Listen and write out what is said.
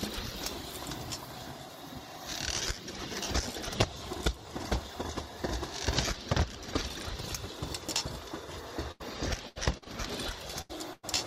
(no speech)